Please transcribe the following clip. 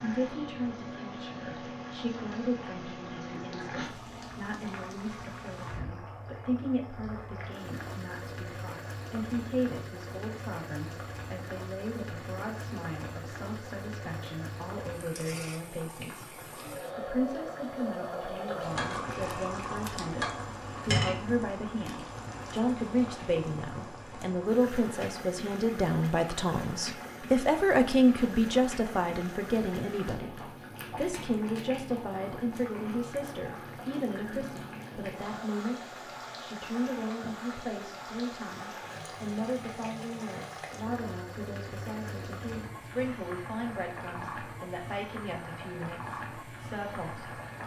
Vicky tried to catch her. She glided from him in an instant, not in the least afraid of him, but thinking it part of the game not to be caught, and he hated his gold sovereigns as they lay with a broad smile of self-satisfaction all over their yellow faces. The princess had come out of the lawn with one of her attendants, who held her by the hand. John could reach the baby now, and the little princess was handed down by the tongs. If ever a king could be justified in forgetting anybody, this king was justified in forgetting his sister, even in a christening. But at that moment, she turned around in her place 3 times and muttered the following words, loud enough for those beside her to hear. Sprinkle with fine breadcrumbs and let bake in the oven a few minutes. Serve hot.